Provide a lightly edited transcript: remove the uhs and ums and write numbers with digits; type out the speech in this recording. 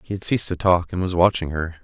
He had ceased to talk and was watching her.